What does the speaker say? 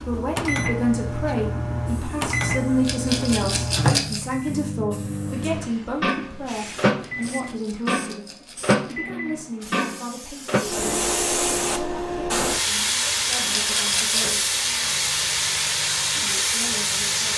But when he had begun to pray, he passed suddenly to something else, and sank into thought, forgetting both the prayer and what had interrupted it. He began listening to what Father Peter said.